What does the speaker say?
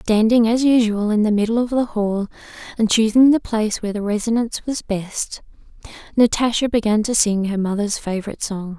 Standing as usual in the middle of the hall and choosing the place where the resonance was best, Natasha began to sing her mother's favourite song.